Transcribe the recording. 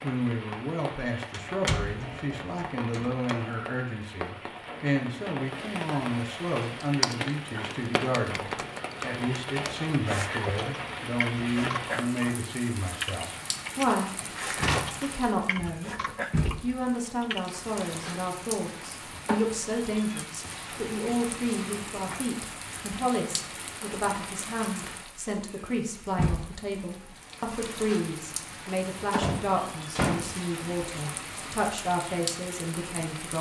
when we were well past the shrubbery, she slackened a little in her urgency, and so we came on the slope under the beeches to the garden. At least it seemed that way, though I may deceive myself. Why? We cannot know. You understand our sorrows and our thoughts. We look so dangerous that we all three leaped to our feet, and Hollis, with the back of his hand, sent the crease flying off the table. A puff of breeze made a flash of darkness on the smooth water, touched our faces and became forgotten.